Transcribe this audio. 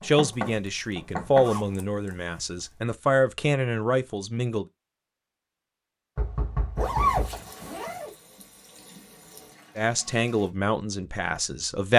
Shells began to shriek and fall among the northern masses, and the fire of cannon and rifles mingled. Vast tangle of mountains and passes, a